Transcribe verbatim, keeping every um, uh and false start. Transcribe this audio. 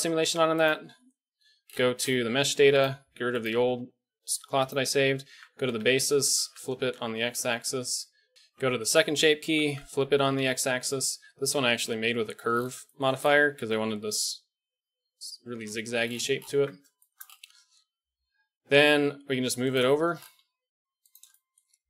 simulation on that, go to the mesh data, get rid of the old cloth that I saved, go to the basis, flip it on the x-axis, go to the second shape key, flip it on the x-axis. This one I actually made with a curve modifier because I wanted this really zigzaggy shape to it. Then we can just move it over.